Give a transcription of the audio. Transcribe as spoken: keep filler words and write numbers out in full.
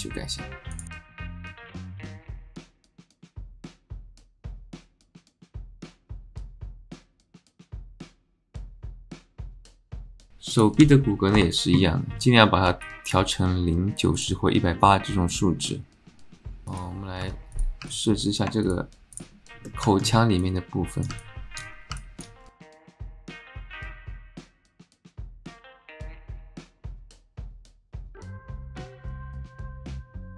juga sih.手臂的骨骼呢也是一样，尽量把它调成零、九十或一百八十这种数值。哦，我们来设置一下这个口腔里面的部分。